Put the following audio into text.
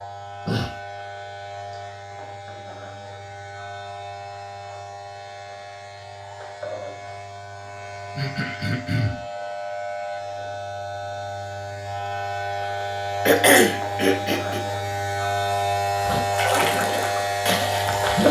(no speech)